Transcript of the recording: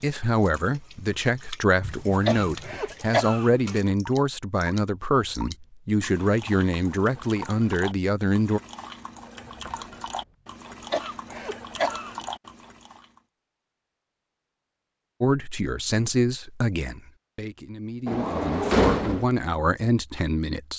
If, however, the check, draft, or note has already been endorsed by another person, you should write your name directly under the other endorsement. To your senses again. Bake in a medium oven for 1 hour and 10 minutes.